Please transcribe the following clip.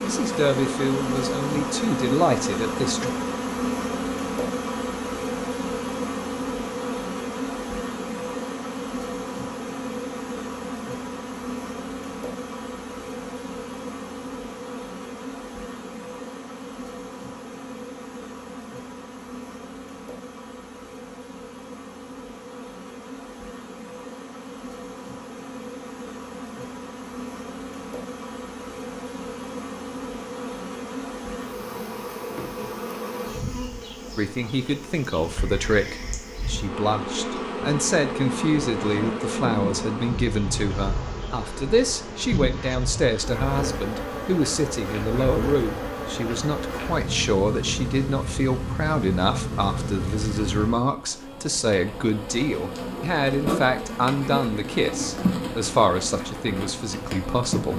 Mrs. Durbeyfield was only too delighted at this. Everything he could think of for the trick. She blushed and said confusedly that the flowers had been given to her. After this, she went downstairs to her husband, who was sitting in the lower room. She was not quite sure that she did not feel proud enough, after the visitor's remarks, to say a good deal. He had, in fact, undone the kiss, as far as such a thing was physically possible.